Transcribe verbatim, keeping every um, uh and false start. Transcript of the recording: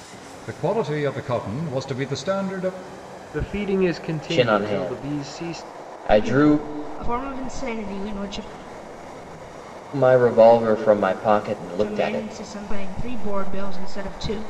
The quality of the cotton was to be the standard of... The feeding is continued until the bees ceased. I drew... a form of insanity in which... my revolver from my pocket and looked at it. To some playing three board bills instead of two.